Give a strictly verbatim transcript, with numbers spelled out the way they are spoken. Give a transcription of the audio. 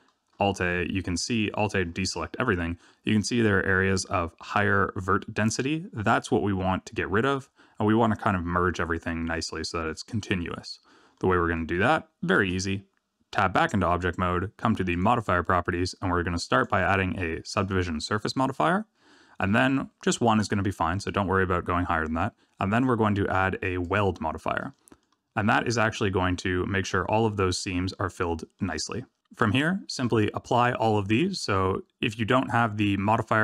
Alt-A, you can see, Alt-A to deselect everything, you can see there are areas of higher vert density. That's what we want to get rid of. And we want to kind of merge everything nicely so that it's continuous. The way we're going to do that, very easy. Tab back into object mode, come to the modifier properties, and we're going to start by adding a subdivision surface modifier. And then just one is going to be fine, so don't worry about going higher than that. And then we're going to add a weld modifier. And that is actually going to make sure all of those seams are filled nicely. From here, simply apply all of these. So if you don't have the modifier